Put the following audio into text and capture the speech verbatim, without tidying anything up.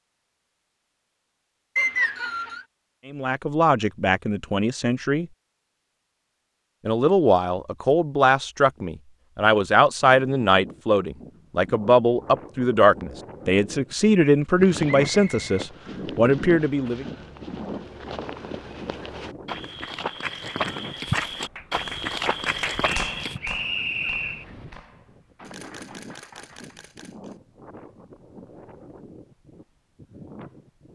Same lack of logic back in the twentieth century. In a little while, a cold blast struck me, and I was outside in the night floating, like a bubble, up through the darkness. They had succeeded in producing by synthesis what appeared to be living.